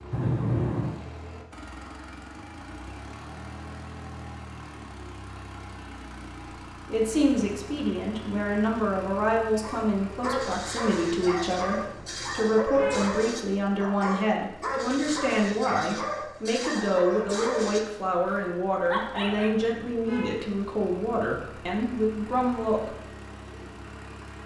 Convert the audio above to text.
It seems expedient, where a number of arrivals come in close proximity to each other, to report them briefly under one head. To understand why, make a dough with a little white flour and water, and then gently knead it in cold water, and with rum